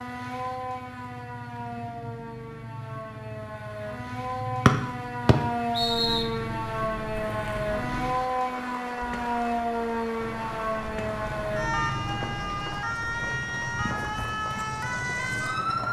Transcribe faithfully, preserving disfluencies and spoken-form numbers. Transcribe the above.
(no speech)